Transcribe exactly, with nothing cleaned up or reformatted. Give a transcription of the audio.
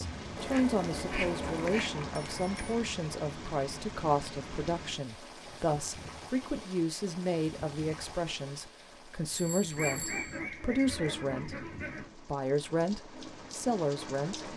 turns on the supposed relation of some portions of price to cost of production. Thus, frequent use is made of the expressions consumers rent, producers rent, buyers rent, sellers rent,